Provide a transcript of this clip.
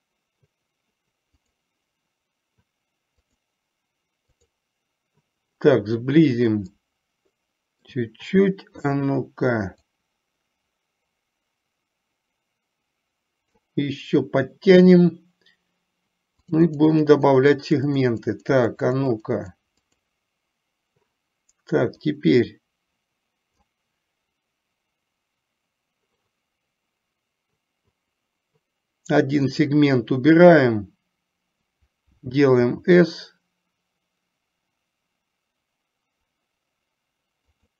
Так, сблизим чуть-чуть. А ну-ка. Еще подтянем. Ну и будем добавлять сегменты. Так, а ну-ка. Так, теперь. Один сегмент убираем. Делаем S.